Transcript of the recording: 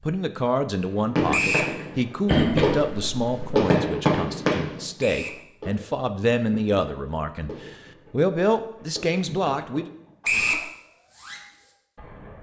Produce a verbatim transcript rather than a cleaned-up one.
Putting the cards into one pocket, he coolly picked up the small coins which constituted the stake, and fobbed them in the other, remarking, "Well, Bill, this game's blocked. We